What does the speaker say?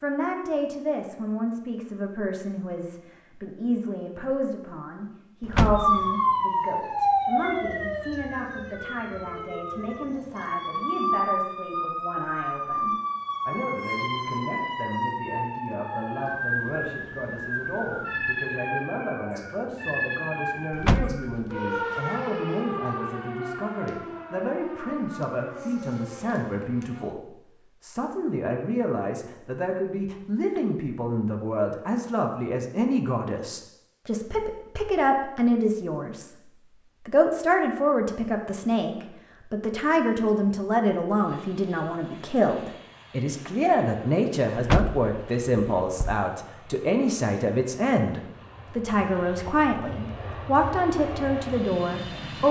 From that day to this, when one speaks of a person who has been easily imposed upon, he calls him the goat. The monkey had seen enough of the tiger that day to make him decide that he had better sleep with one eye open. I know that I didn't connect them with the idea of the loved and worshipped goddesses at all, because I remember when I first saw the goddess in a real human being, how amazed I was at the discovery. The very prints of her feet on the sand were beautiful. Suddenly I realized that there could be living people in the world as lovely as any goddess. Just pick it up and it is yours. The goat started forward to pick up the snake, but the tiger told him to let it alone if he did not want to be killed. It is clear that nature has not worked this impulse out to any sight of its end. The tiger rose quietly, walked on tiptoe to the door,